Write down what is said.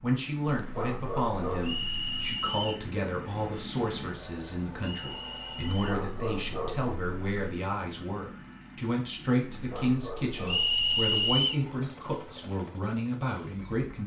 When she learnt what had befallen him, she called together all the sorceresses in the country, in order that they should tell her where the eyes were. She went straight to the King's kitchen, where the white aproned cooks were running about in great confusion.